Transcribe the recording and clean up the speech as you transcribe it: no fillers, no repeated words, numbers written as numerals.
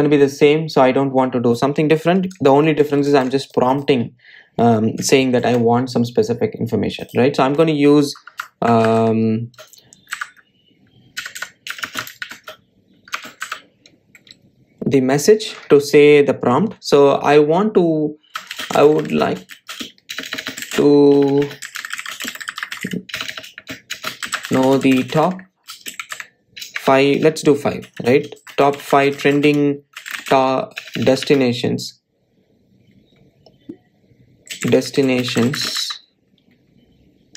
to be the same, so I don't want to do something different. The only difference is I'm just prompting, saying that I want some specific information, right? So I'm going to use the message to say the prompt. So I would like to know the top 5, let's do 5, right? Top 5 trending destinations